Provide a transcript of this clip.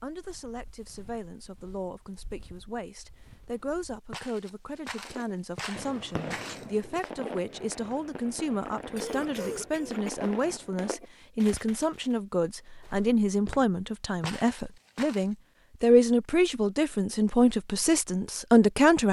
Under the selective surveillance of the law of conspicuous waste, there grows up a code of accredited canons of consumption, the effect of which is to hold the consumer up to a standard of expensiveness and wastefulness in his consumption of goods and in his employment of time and effort. Living, there is an appreciable difference in point of persistence under counteracting